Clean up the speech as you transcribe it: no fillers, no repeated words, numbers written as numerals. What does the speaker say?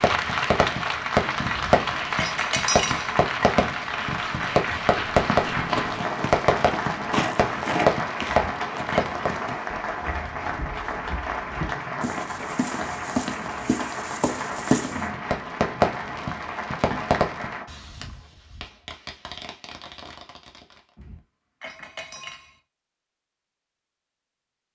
(no speech)